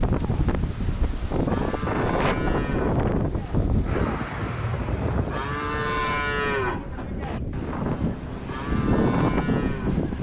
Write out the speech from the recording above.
(no speech)